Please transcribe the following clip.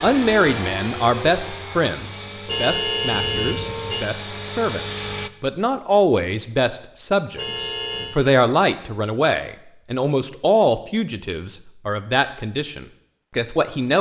Unmarried men are best friends, best masters, best servants, but not always best subjects, for they are light to run away, and almost all fugitives are of that condition. What he knows